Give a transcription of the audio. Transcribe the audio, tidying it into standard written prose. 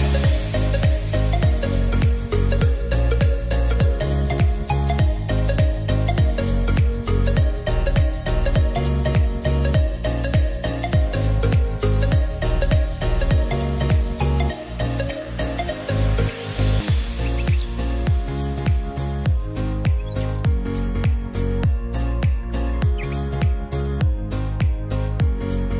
(no speech)